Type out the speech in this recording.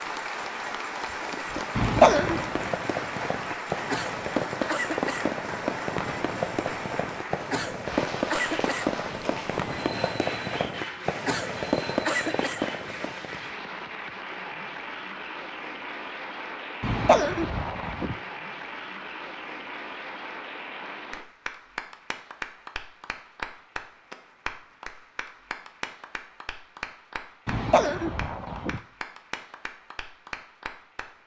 (no speech)